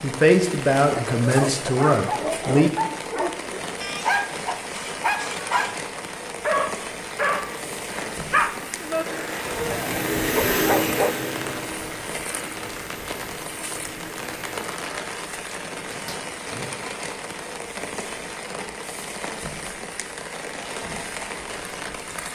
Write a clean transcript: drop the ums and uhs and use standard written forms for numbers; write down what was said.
He faced about and commenced to run. Leap.